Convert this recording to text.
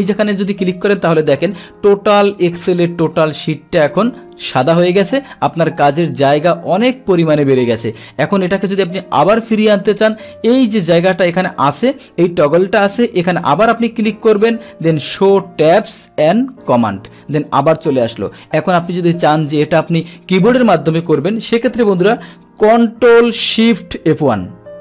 যেখানে যদি ক্লিক করেন তাহলে দেখেন টোটাল এক্সেলের টোটাল শিটটা এখন সাদা হয়ে গেছে, আপনার কাজের জায়গা অনেক পরিমাণে বেড়ে গেছে। এখন এটাকে যদি আপনি আবার ফিরিয়ে আনতে চান, এই যে জায়গাটা এখানে আছে, এই টগলটা আছে, এখানে আবার আপনি ক্লিক করবেন, দেন শো ট্যাবস অ্যান্ড কমান্ড, দেন আবার চলে আসলো। এখন আপনি যদি চান যে এটা আপনি কিবোর্ডের মাধ্যমে করবেন, সেক্ষেত্রে বন্ধুরা কন্ট্রোল শিফট F1